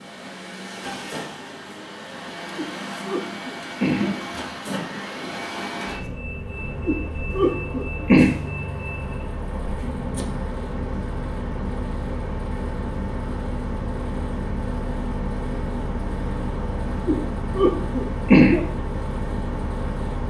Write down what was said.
(no speech)